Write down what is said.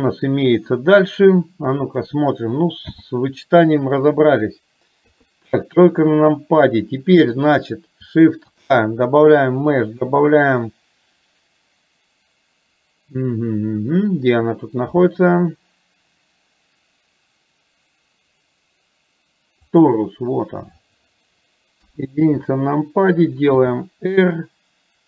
у нас имеется дальше? А ну-ка смотрим. Ну, с вычитанием разобрались. Так, тройка на нампаде. Теперь, значит, Shift-A, добавляем Mesh, добавляем... Где она тут находится? Торус, вот он. Единица на нампаде, делаем R.